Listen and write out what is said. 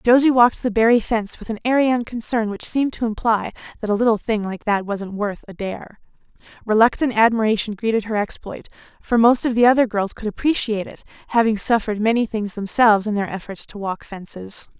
Josie walked the berry fence with an airy unconcern which seemed to imply that a little thing like that wasn't worth a dare. Reluctant admiration greeted her exploit, for most of the other girls could appreciate it, having suffered many things themselves in their efforts to walk fences.